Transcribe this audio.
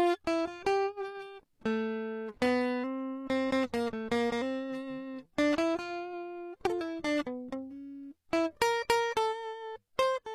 (no speech)